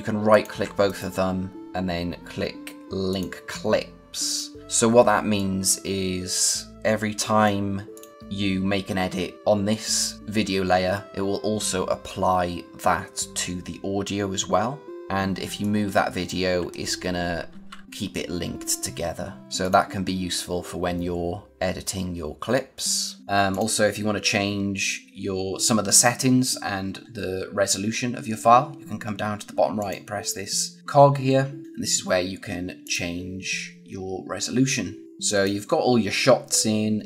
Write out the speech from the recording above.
You can right click both of them and then click link clips. So what that means is every time you make an edit on this video layer, it will also apply that to the audio as well. And if you move that video, it's gonna keep it linked together. So that can be useful for when you're editing your clips. Also, if you want to change some of the settings and the resolution of your file, you can come down to the bottom right and press this cog here. And this is where you can change your resolution. So you've got all your shots in,